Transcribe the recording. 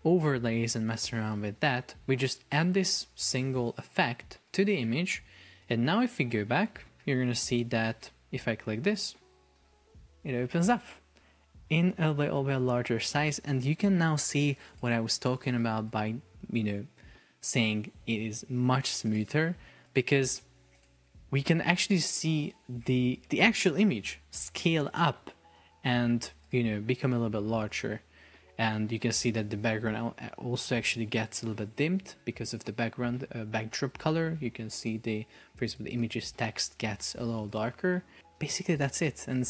overlays and mess around with that, we just add this single effect to the image. And now if we go back, you're going to see that if I click this, it opens up in a little bit larger size, and you can now see what I was talking about by, saying it is much smoother, because we can actually see the actual image scale up and, become a little bit larger. And you can see that the background also actually gets a little bit dimmed because of the backdrop color. You can see for example, the image's text gets a little darker. Basically that's it, and